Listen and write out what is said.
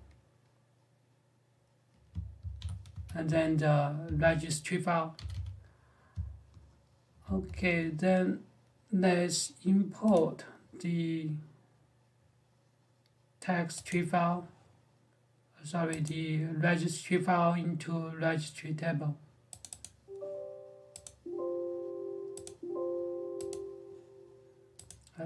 and then the registry file. Okay, then let's import the text tree file, the registry file into registry table.